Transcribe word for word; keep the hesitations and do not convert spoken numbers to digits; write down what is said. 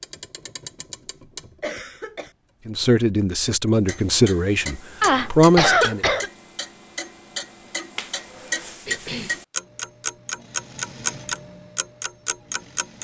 Inserted in the system under consideration. Ah. Promise and...